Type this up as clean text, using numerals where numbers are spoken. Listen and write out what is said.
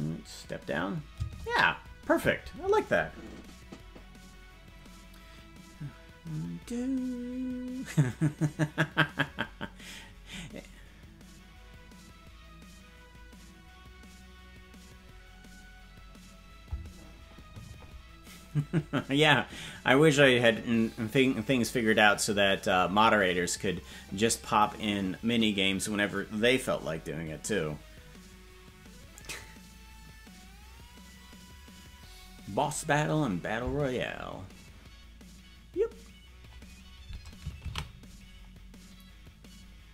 Step down. Yeah, perfect. I like that. Yeah, I wish I had things figured out so that moderators could just pop in mini games whenever they felt like doing it too. Boss battle and battle royale. Yep.